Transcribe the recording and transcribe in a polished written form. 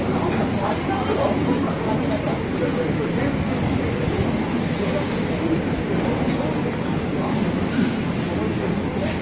(no speech)